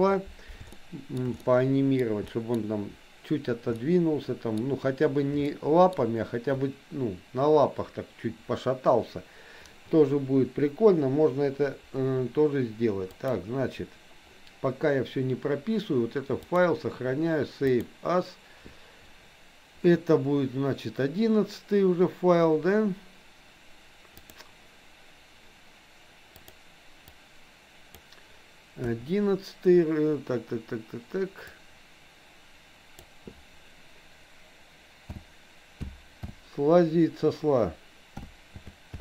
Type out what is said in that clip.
поанимировать, чтобы он там чуть отодвинулся, там, ну хотя бы не лапами, а хотя бы на лапах так чуть пошатался. Тоже будет прикольно, можно это тоже сделать. Так, значит, пока я все не прописываю, вот это файл сохраняю, save as. Это будет, значит, 11-й уже файл, да? Так. Слазит со сла.